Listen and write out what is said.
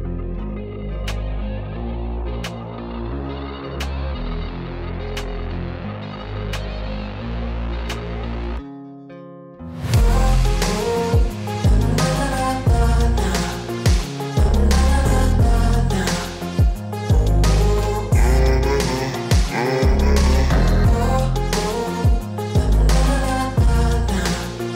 (no speech)